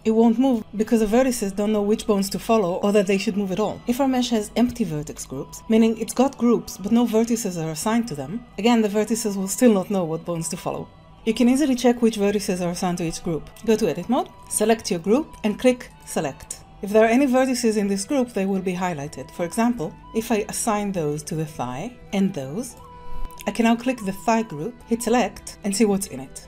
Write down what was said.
it won't move because the vertices don't know which bones to follow or that they should move at all. If our mesh has empty vertex groups, meaning it's got groups but no vertices are assigned to them, again the vertices will still not know what bones to follow. You can easily check which vertices are assigned to each group. Go to Edit Mode, select your group and click Select. If there are any vertices in this group, they will be highlighted. For example, if I assign those to the thigh and those, I can now click the thigh group, hit Select and see what's in it.